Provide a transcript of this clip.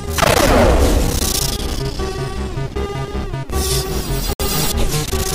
(no speech)